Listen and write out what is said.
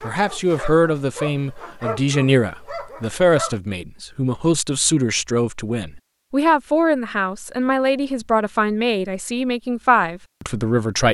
Perhaps you have heard of the fame of Deianira, the fairest of maidens, whom a host of suitors strove to win. We have 4 in the house, and my lady has brought a fine maid, I see, making 5. For the river Triton.